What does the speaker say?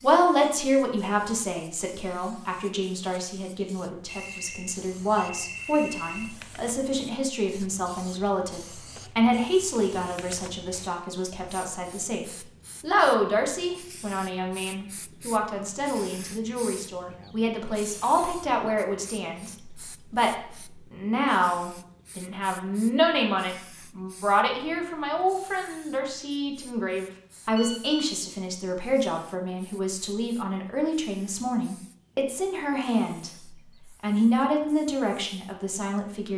"Well, let's hear what you have to say," said Carol, after James Darcy had given what the detective considered was, for the time, a sufficient history of himself and his relative, and had hastily gone over such of the stock as was kept outside the safe. "Lo, Darcy," went on a young man, who walked unsteadily into the jewelry store. "We had the place all picked out where it would stand, but now didn't have no name on it. Brought it here from my old friend Darcy to engrave. I was anxious to finish the repair job for a man who was to leave on an early train this morning. It's in her hand." And he nodded in the direction of the silent figure